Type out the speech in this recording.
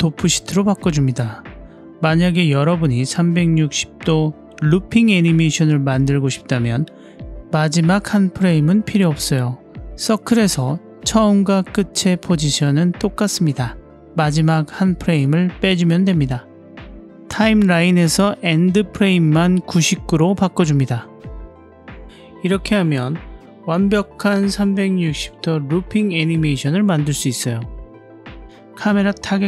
도프시트로 바꿔줍니다. 만약에 여러분이 360도 루핑 애니메이션을 만들고 싶다면 마지막 한 프레임은 필요 없어요. 서클에서 처음과 끝의 포지션은 똑같습니다. 마지막 한 프레임을 빼주면 됩니다. 타임라인에서 엔드 프레임만 99로 바꿔줍니다. 이렇게 하면 완벽한 360도 루핑 애니메이션을 만들 수 있어요. 카메라 타겟